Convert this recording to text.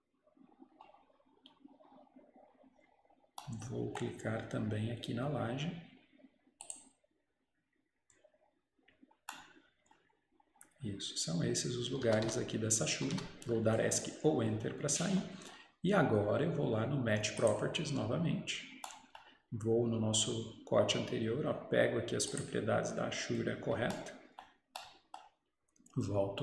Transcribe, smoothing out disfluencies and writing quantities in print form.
Vou clicar também aqui na laje. Isso, são esses os lugares aqui dessa chuva. Vou dar ESC ou Enter para sair. E agora eu vou lá no Match Properties novamente. Vou no nosso corte anterior, ó, pego aqui as propriedades da Ashura correta. Volto